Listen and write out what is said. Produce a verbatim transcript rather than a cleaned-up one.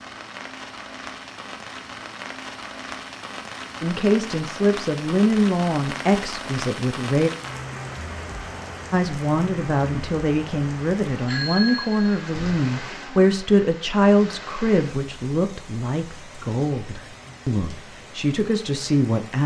encased in slips of linen lawn, exquisite with red. Eyes wandered about until they became riveted on one corner of the room, where stood a child's crib which looked like gold. Look, she took us to see what